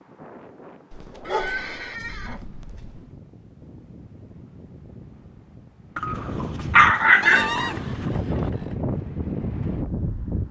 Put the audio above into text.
(no speech)